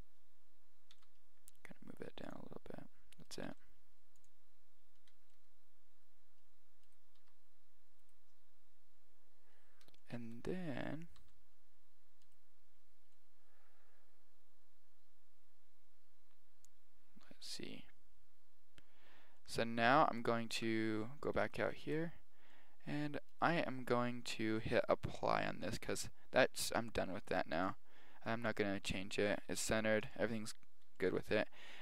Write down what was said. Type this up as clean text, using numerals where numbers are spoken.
Kind of move that down a little bit. That's it. And then let's see. So now I'm going to go back out here, and I am going to hit apply on this because I'm done with that now. I'm not going to change it. It's centered. Everything's good with it.